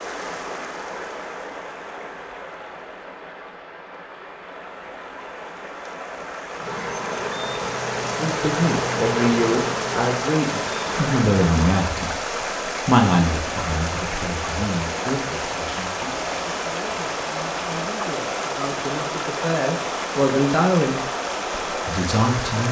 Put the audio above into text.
Speaking of Rio, alguém mendengarnya melanjutkan Well, do that.